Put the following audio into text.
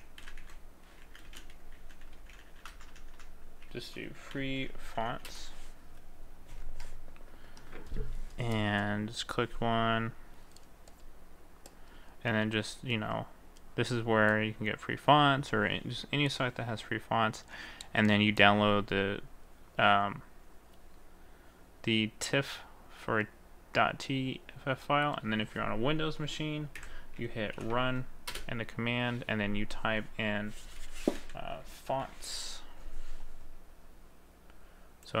Just do free fonts. And just click one. And then just, you know, this is where you can get free fonts, or just any site that has free fonts. And then you download the TIFF for .tff file, and then if you're on a Windows machine, you hit run and the command, and then you type in fonts. So